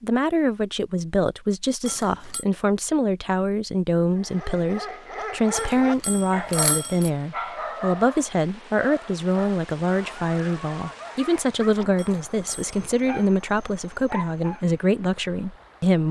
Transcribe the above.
The matter of which it was built was just as soft, and formed similar towers and domes and pillars, transparent and rocking in the thin air, while above his head our earth was rolling like a large fiery ball. Even such a little garden as this was considered in the metropolis of Copenhagen as a great luxury. Him